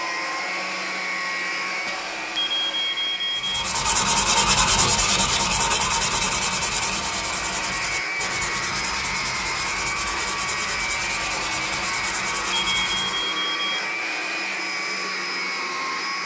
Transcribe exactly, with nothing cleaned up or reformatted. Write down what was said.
(no speech)